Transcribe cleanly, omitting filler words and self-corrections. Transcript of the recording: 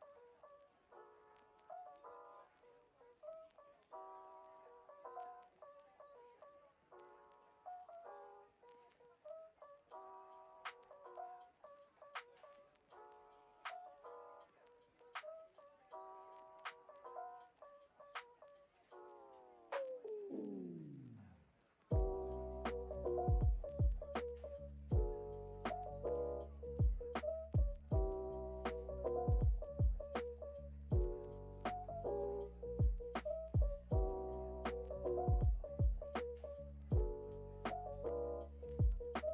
(no speech)